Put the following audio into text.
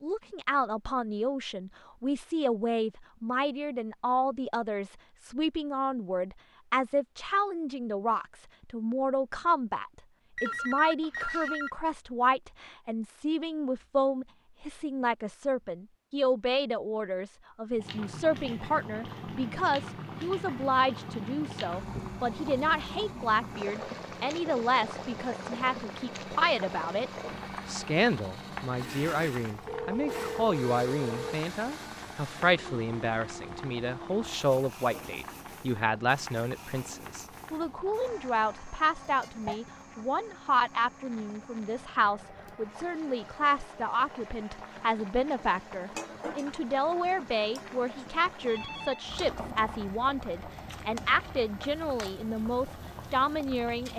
Looking out upon the ocean, we see a wave mightier than all the others sweeping onward, as if challenging the rocks to mortal combat. Its mighty curving crest white and seething with foam, hissing like a serpent. He obeyed the orders of his usurping partner because he was obliged to do so, but he did not hate Blackbeard any the less because he had to keep quiet about it. Scandal? My dear Irene. I may call you Irene, mayn't I? How frightfully embarrassing to meet a whole shoal of whitebait you had last known at Prince's. Well, the cooling draught passed out to me one hot afternoon from this house would certainly class the occupant as a benefactor. Into Delaware Bay, where he captured such ships as he wanted, and acted generally in the most domineering